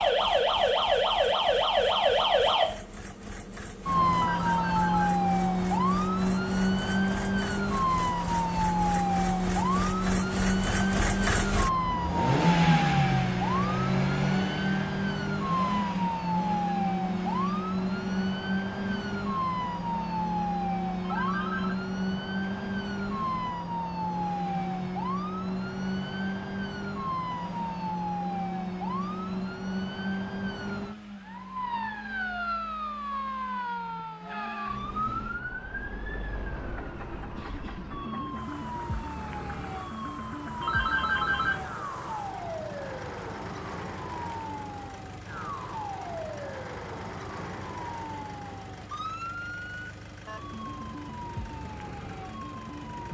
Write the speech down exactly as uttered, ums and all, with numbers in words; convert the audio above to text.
(no speech)